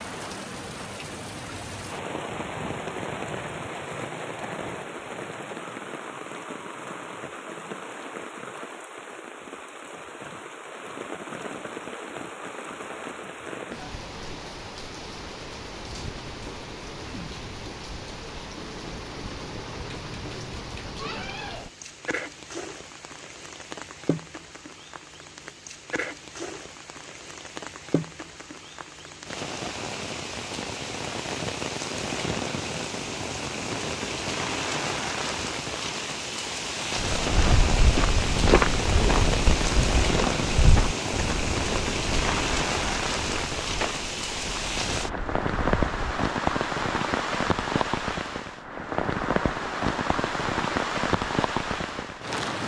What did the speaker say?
(no speech)